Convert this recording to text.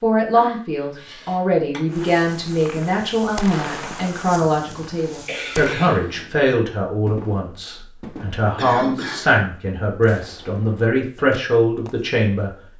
For at Longfield, already we began to make a natural almanac and chronological table. Her courage failed her all at once, and her heart sank in her breast on the very threshold of the chamber